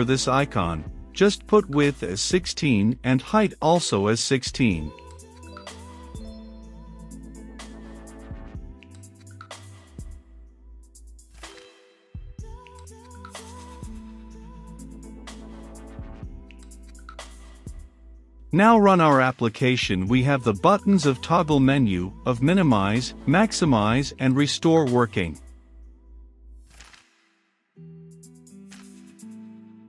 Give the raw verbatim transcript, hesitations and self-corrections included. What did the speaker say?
For this icon, just put width as sixteen and height also as sixteen. Now run our application. We have the buttons of toggle menu, of minimize, maximize and restore working.